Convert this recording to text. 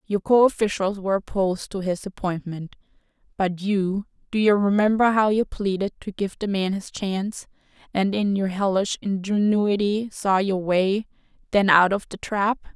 Your co-officials were opposed to his appointment. But do you remember how you pleaded to give the man his chance, and in your hellish ingenuity saw your way then out of the trap?